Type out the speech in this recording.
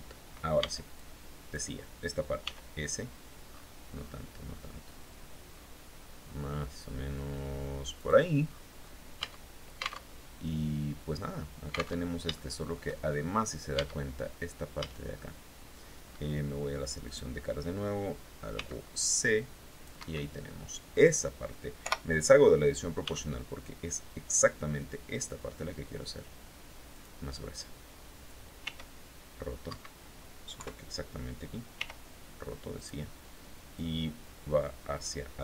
Ahora sí, decía, esta parte, S, no tanto, más o menos por ahí. Y pues nada, acá tenemos solo que además, si se da cuenta, esta parte de acá, me voy a la selección de caras de nuevo, hago C, y ahí tenemos esa parte. Me deshago de la edición proporcional porque es exactamente esta parte la que quiero hacer más gruesa. Roto, eso porque exactamente aquí, roto decía, y va hacia